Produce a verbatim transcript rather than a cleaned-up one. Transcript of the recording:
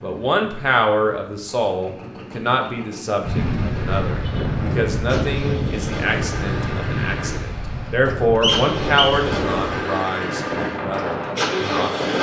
But one power of the soul cannot be the subject of another, because nothing is the accident of an accident. Therefore, one power does not arise from another.